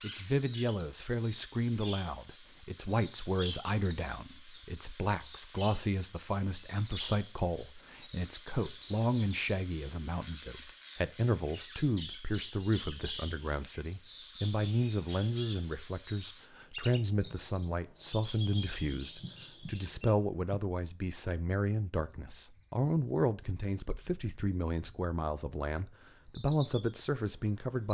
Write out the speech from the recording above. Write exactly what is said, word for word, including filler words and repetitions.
Its vivid yellows fairly screamed aloud. Its whites were as eiderdown, its blacks glossy as the finest anthracite coal, and its coat long and shaggy as a mountain goat. At intervals, tubes pierce the roof of this underground city, and by means of lenses and reflectors transmit the sunlight, softened and diffused, to dispel what would otherwise be Cimmerian darkness. Our own world contains but fifty-three million square miles of land, the balance of its surface being covered by